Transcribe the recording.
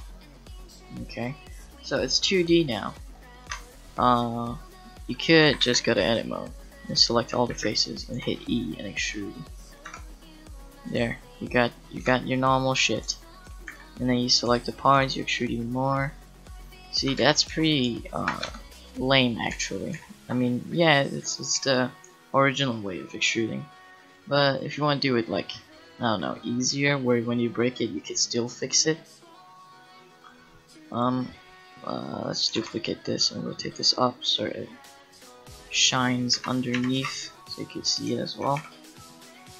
Okay, so it's 2D now. You could just go to edit mode and select all the faces and hit E and extrude. There, you got your normal shit. And then you select the parts, you extrude even more. See, that's pretty lame actually. I mean, yeah, it's the original way of extruding. But if you want to do it like, I don't know, easier, where when you break it you can still fix it. Let's duplicate this and rotate this up so it shines underneath so you can see it as well.